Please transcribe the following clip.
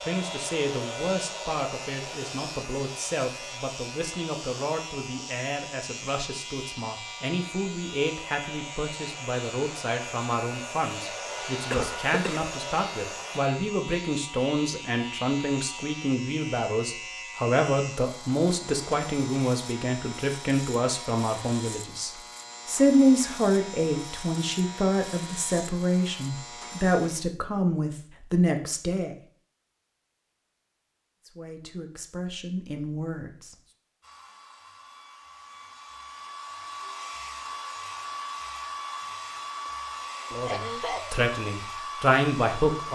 Trainers to say the worst part of it is not the blow itself, but the whistling of the rod through the air as it rushes to its mark. Any food we ate had to be purchased by the roadside from our own funds, which was scant enough to start with. While we were breaking stones and trundling squeaking wheelbarrows, however, the most disquieting rumors began to drift into us from our home villages. Sydney's heart ached when she thought of the separation that was to come with the next day. Its way to expression in words. Threatening, trying by hook